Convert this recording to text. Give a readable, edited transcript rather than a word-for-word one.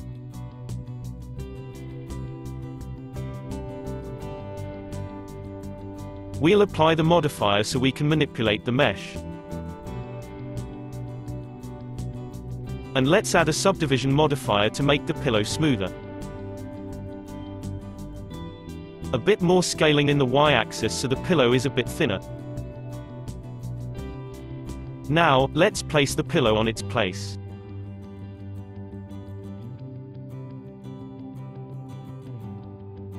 We'll apply the modifier so we can manipulate the mesh. And let's add a subdivision modifier to make the pillow smoother. A bit more scaling in the y-axis so the pillow is a bit thinner. Now, let's place the pillow on its place.